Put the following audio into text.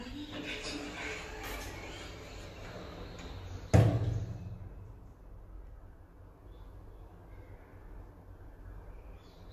(no speech)